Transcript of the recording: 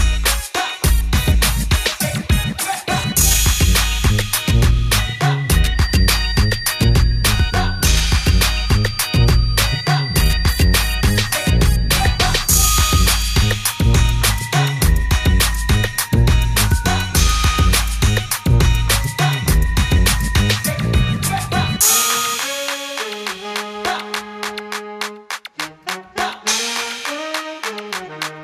(no speech)